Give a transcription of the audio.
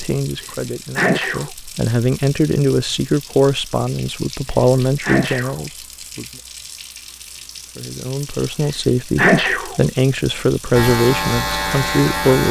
obtain this credit in Russia, and having entered into a secret correspondence with the parliamentary generals, was for his own personal safety than anxious for the preservation of his country or